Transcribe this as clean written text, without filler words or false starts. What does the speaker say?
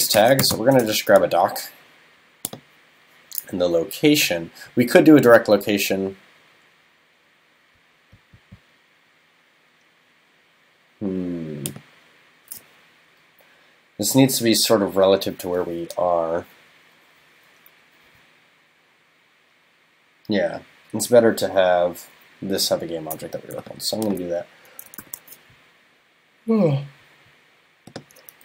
tag, so we're going to just grab a doc. And the location, we could do a direct location. This needs to be sort of relative to where we are. Yeah, it's better to have this type of game object that we work on. So I'm going to do that.